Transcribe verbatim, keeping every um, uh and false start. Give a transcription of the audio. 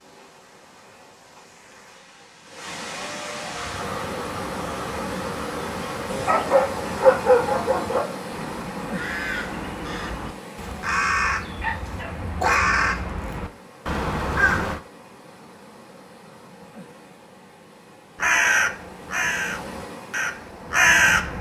(no speech)